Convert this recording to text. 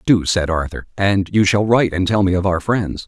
"Do," said Arthur, "and you shall write and tell me of our friends."